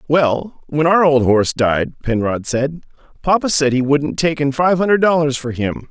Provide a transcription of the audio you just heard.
"Well, when our old horse died," Penrod said, "Papa said he wouldn't take in $500 for him.